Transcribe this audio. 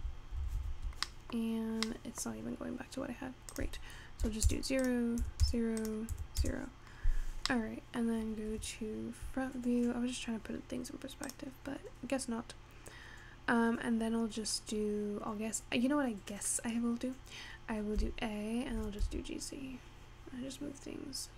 And it's not even going back to what I had. Great. So I'll just do 0, 0, 0. Alright, and then go to front view. I was just trying to put things in perspective, but I guess not. And then I'll just do, you know what I guess I will do? I will do A, and I'll just do GC. I just move things